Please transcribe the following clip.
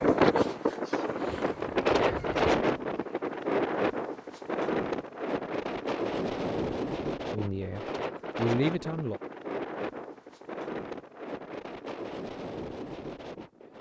Yeah. We'll leave it on low.